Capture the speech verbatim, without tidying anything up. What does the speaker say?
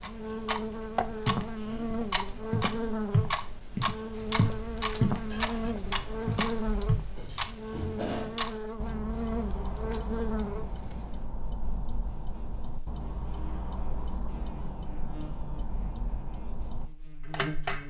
(no speech)